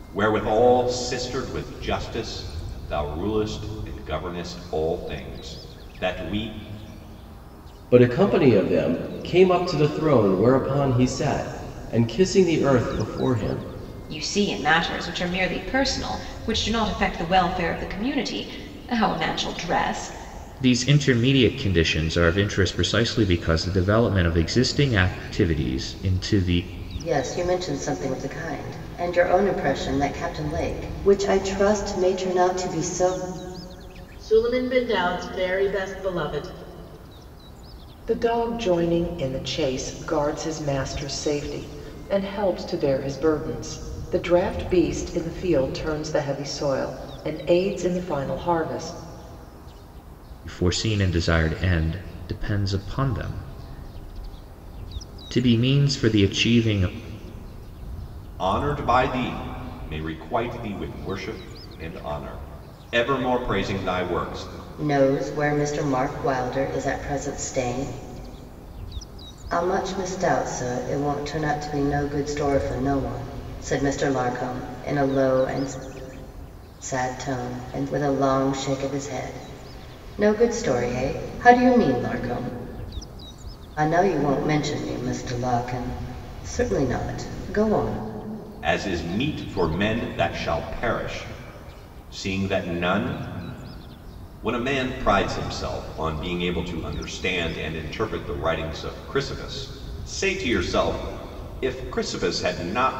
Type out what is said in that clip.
wherewithal sistered with justice, thou rulest and governest all things, that we... But a company of them came up to the throne whereupon he sat, and kissing the earth before him. You see, in matters which are merely personal, which do not affect the welfare of the community, how a man shall dress. These intermediate conditions are of interest precisely because the development of existing activities into the... Yes, you mentioned something of the kind, and your own impression that Captain Lake, which I trust may turn out to be so... Suleiman bin Daud's very best beloved. The dog joining in the chase guards his master's safety and helps to bear his burdens. The draft beast in the field turns the heavy soil and aids in the final harvest. Foreseen and desired end depends upon them. To be means for the achieving of... Honored by thee, may requite thee with worship and honor, evermore praising thy works. Knows where Mr. Mark Wilder is at present staying? I much misdoubt, sir, it won't turn out to be no good story for no one, said Mr. Larcom in a low and sad tone, and with a long shake of his head. No good story, eh? How do you mean, Larcom? I know you won't mention me, Mr. Larkin. Certainly not. Go on. As is meet for men that shall perish, seeing that none... When a man prides himself on being able to understand and interpret the writings of Chrysippus, say to yourself, if Chrysippus had not